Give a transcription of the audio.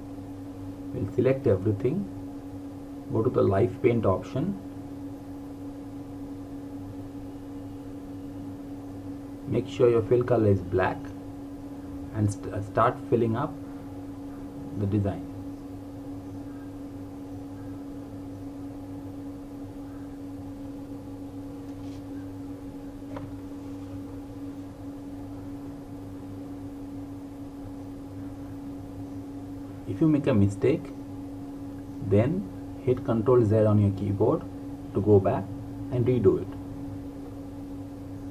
We'll select everything, go to the live paint option, make sure your fill color is black, and start filling up the design. If you make a mistake, then hit Ctrl Z on your keyboard to go back and redo it.